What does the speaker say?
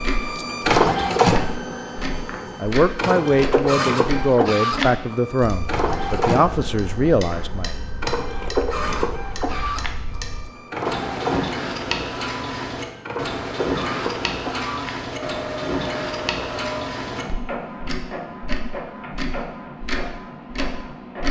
I worked my way toward the little doorway back of the throne, but the officers realized my...